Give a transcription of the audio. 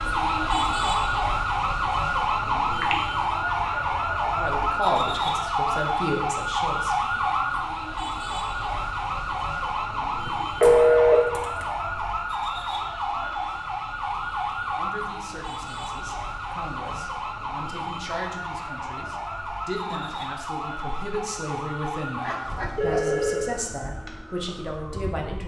I will recall which catastrophes are viewed in such shows. Under these circumstances, Congress, on taking charge of these countries, did not absolutely prohibit slavery within them. That is a success there, which he could only do by an